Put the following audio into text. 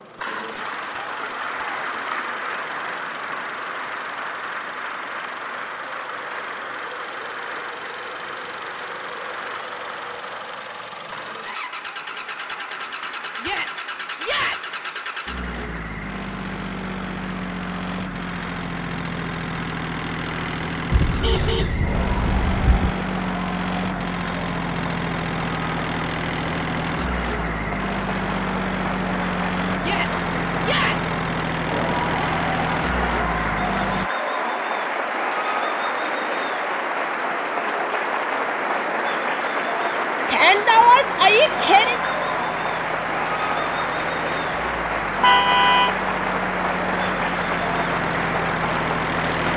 $10? Are you kidding?